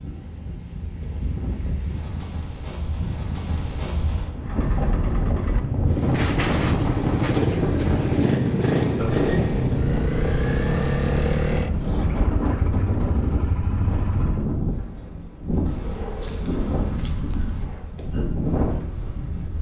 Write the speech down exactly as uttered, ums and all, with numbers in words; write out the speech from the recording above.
(no speech)